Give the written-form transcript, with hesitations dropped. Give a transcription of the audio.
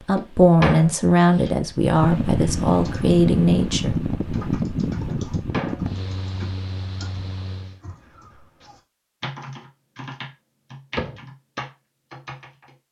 upborne and surrounded as we are by this all-creating nature.